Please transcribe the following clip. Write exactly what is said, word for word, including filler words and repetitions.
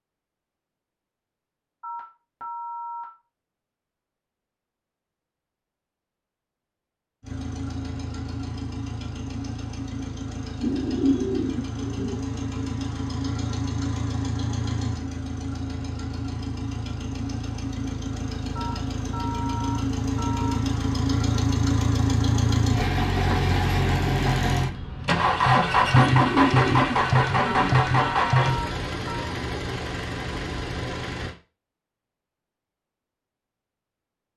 (no speech)